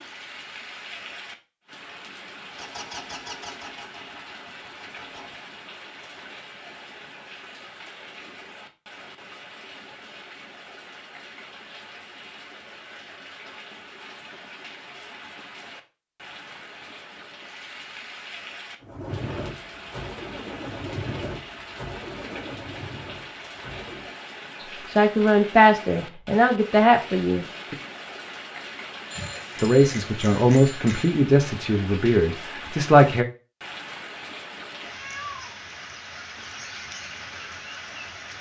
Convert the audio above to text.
So I can run faster, and I'll get the hat for you. The races, which are almost completely destitute of a beard, dislike hair.